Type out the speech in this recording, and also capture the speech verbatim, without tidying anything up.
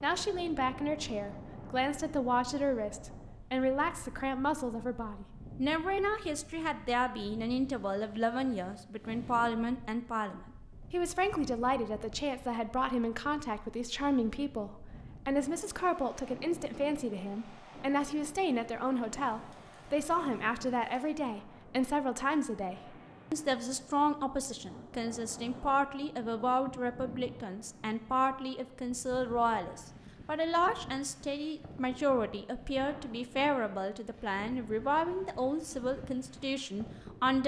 Now she leaned back in her chair, glanced at the watch at her wrist, and relaxed the cramped muscles of her body. Never in our history had there been an interval of eleven years between Parliament and Parliament. He was frankly delighted at the chance that had brought him in contact with these charming people, and as Missus Carbolt took an instant fancy to him, and as he was staying at their own hotel, they saw him after that every day, and several times a day. There was a strong opposition, consisting partly of avowed Republicans and partly of conservative Royalists, but a large and steady majority appeared to be favorable to the plan of reviving the old civil constitution under